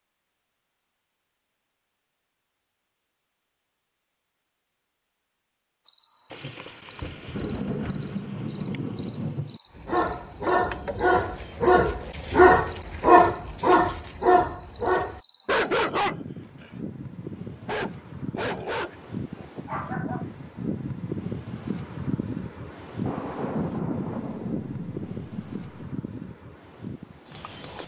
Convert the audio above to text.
(no speech)